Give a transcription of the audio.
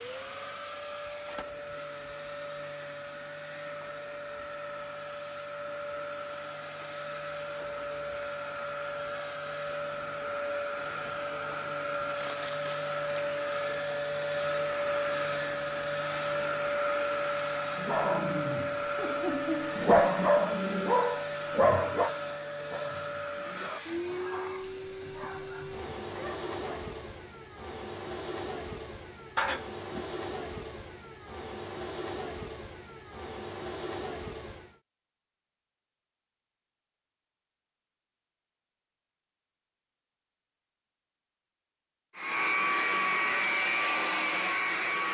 (no speech)